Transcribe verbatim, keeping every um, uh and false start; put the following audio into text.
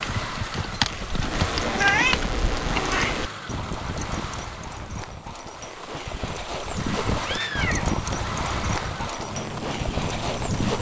(no speech)